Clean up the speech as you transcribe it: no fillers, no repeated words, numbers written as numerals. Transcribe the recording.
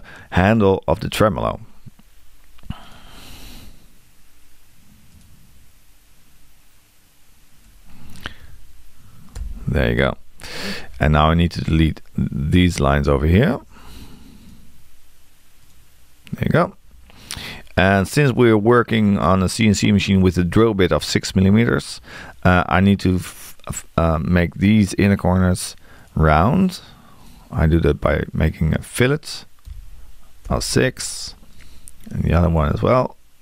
handle of the tremolo. There you go. And now I need to delete these lines over here. There you go. And since we're working on a CNC machine with a drill bit of 6 millimeters, I need to make these inner corners round. I do that by making a fillet of 6 and the other one as well.